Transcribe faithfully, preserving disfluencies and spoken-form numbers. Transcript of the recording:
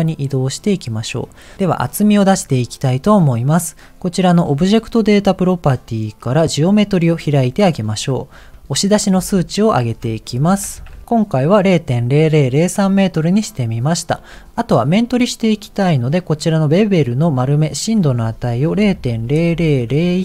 に移動していきましょう。では厚みを出していきたいと思います。こちらのオブジェクトデータプロパティからジオメトリを開いてあげましょう。押し出しの数値を上げていきます。今回は ゼロてんゼロゼロゼロさんメートルにしてみました。あとは面取りしていきたいので、こちらのベベルの丸め、深度の値を ゼロてんゼロゼロゼロいち